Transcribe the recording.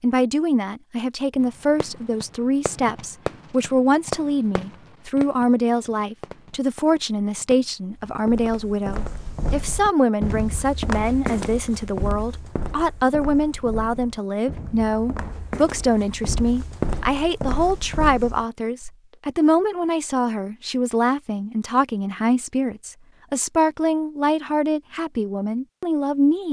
And by doing that, I have taken the first of those 3 steps, which were once to lead me, through Armadale's life, to the fortune and the station of Armadale's widow. If some women bring such men as this into the world, ought other women to allow them to live? No. Books don't interest me. I hate the whole tribe of authors. At the moment when I saw her, she was laughing and talking in high spirits. A sparkling, light-hearted, happy woman. She only loved me.